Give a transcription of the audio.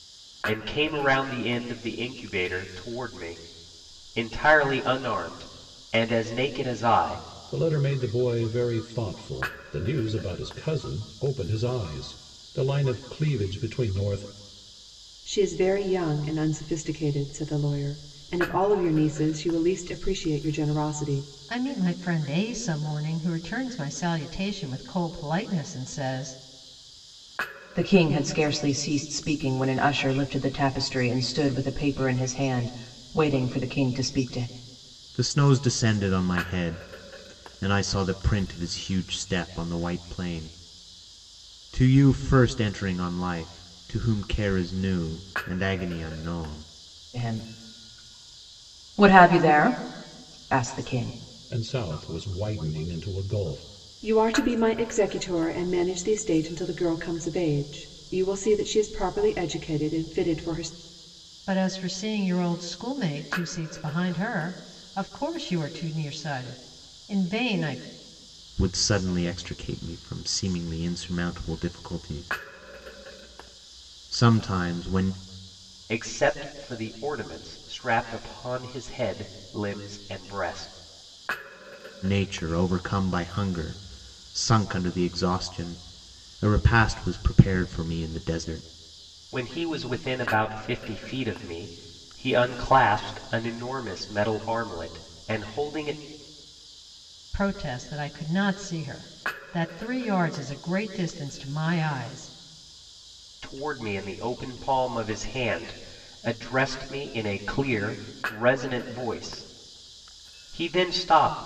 and came around the end of the incubator toward me, entirely unarmed and as naked as I. The letter made the boy very thoughtful. The news about his cousin opened his eyes. The line of cleavage between North... She is very young and unsophisticated, said the lawyer, and of all of your nieces, she will least appreciate your generosity. I meet my friend A some morning, who returns my salutation with cold politeness and says... The king had scarcely ceased speaking when an usher lifted the tapestry and stood with a paper in his hand, waiting for the king to speak to him. The snows descended on my head, and I saw the print of his huge step on the white plain. To you first entering on life, to whom care is new and agony unknown. And what have you there? Asked the king. And South was widening into a gulf. You are to be my executor and manage the estate until the girl comes of age. You will see that she is properly educated and fitted for her... But as for seeing your old schoolmate 2 seats behind her, of course you are too nearsighted. In vain I... would suddenly extricate me from seemingly insurmountable difficulties. Sometimes when... Except for the ornaments strapped upon his head, limbs, and breast. Nature, overcome by hunger, sunk under the exhaustion, a repast was prepared for me in the desert. When he was within about 50 feet of me, he unclasped an enormous metal armlet, and holding it... Protest that I could not see her. That 3 yards is a great distance to my eyes. Toward me in the open palm of his hand, addressed me in a clear, resonant voice. He then stopped